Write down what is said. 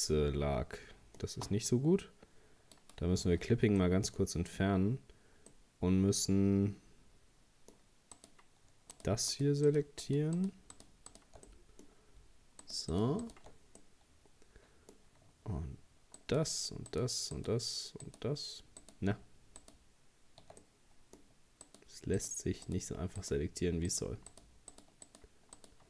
lag. Das ist nicht so gut. Da müssen wir Clipping mal ganz kurz entfernen. Und müssen das hier selektieren. So. Und das und das und das und das. Na. Das lässt sich nicht so einfach selektieren, wie es soll.